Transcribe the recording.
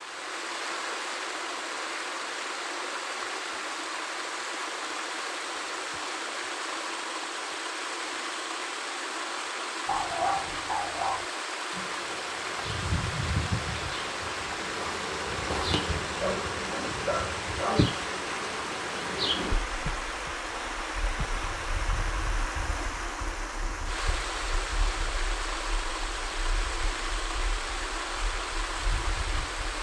(no speech)